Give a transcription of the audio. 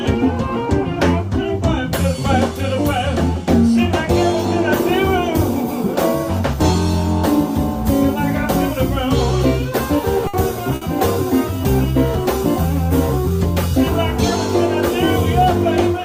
(no speech)